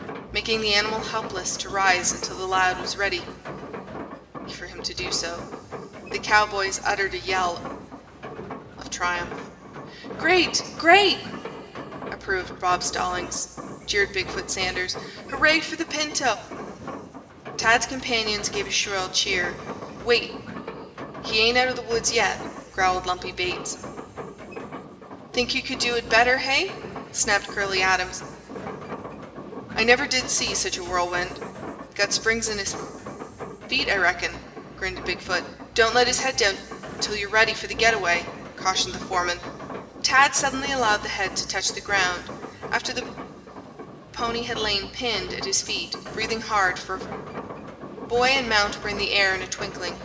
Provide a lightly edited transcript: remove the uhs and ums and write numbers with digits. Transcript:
making the animal helpless to rise until the lad was ready for him to do so. The cowboys uttered a yell of triumph. "Great! Great!" approved Bob Stallings. Jeered Bigfoot Sanders. "Hooray for the pinto!" Tad's companions gave a shrill cheer. "Wait, he ain't out of the woods yet," growled Lumpy Bates. "Think you could do it better, hey?" snapped Curly Adams. "I never did see such a whirlwind. Got springs in his feet, I reckon," grinned Bigfoot. "Don't let his head down till you're ready for the getaway," cautioned the foreman. Tad suddenly allowed the head to touch the ground after the pony had lain pinned at his feet, breathing hard, for boy and mount were in the air in a twinkling.